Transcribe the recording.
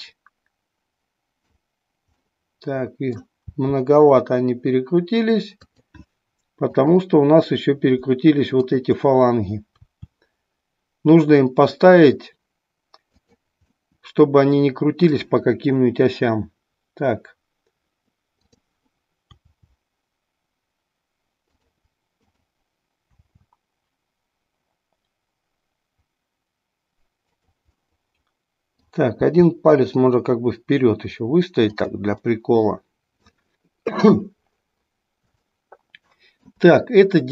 Так, и многовато они перекрутились, потому что у нас еще перекрутились вот эти фаланги. Нужно им поставить, чтобы они не крутились по каким-нибудь осям. Так. Так, один палец можно как бы вперед еще выставить, так, для прикола. Так, это